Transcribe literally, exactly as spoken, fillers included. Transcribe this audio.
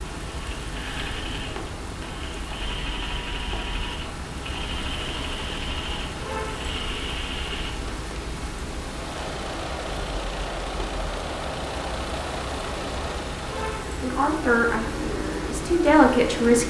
The author is too delicate to risk